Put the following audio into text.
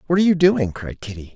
"What are you doing?" cried Kitty.